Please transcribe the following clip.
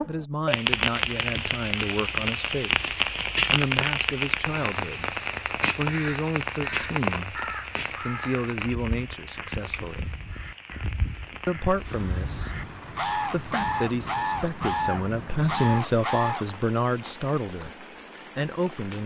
but his mind had not yet had time to work on his face and the mask of his childhood, for he was only 13, concealed his evil nature successfully. But apart from this, the fact that he suspected someone of passing himself off as Bernard startled her, and opened an